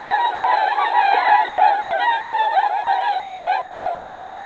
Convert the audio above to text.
(no speech)